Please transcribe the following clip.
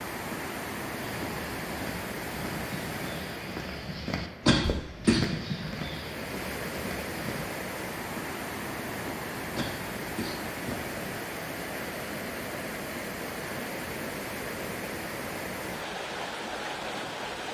(no speech)